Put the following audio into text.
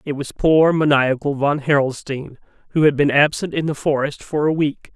It was poor, maniacal von Harrelstein, who had been absent in the forest for a week.